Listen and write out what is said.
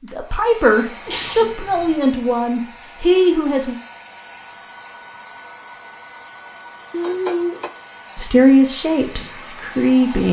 The Piper, the brilliant one, he who has mysterious shapes, creepy.